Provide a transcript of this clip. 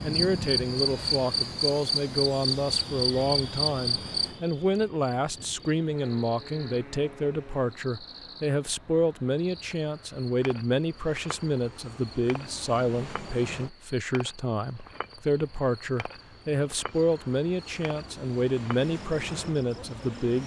An irritating little flock of gulls may go on thus for a long time, and when at last, screaming and mocking, they take their departure, they have spoilt many a chance and wasted many precious minutes of the big, silent, patient fisher's time. Their departure, they have spoilt many a chance and wasted many precious minutes of the big,